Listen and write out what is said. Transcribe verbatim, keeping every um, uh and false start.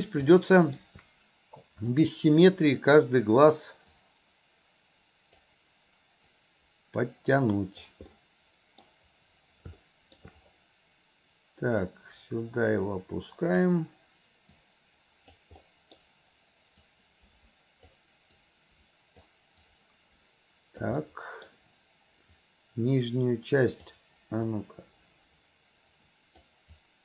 Придется без симметрии каждый глаз подтянуть. Так, сюда его опускаем. Так, нижнюю часть, а ну-ка,